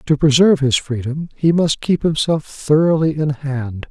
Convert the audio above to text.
To preserve his freedom, he must keep himself thoroughly in hand,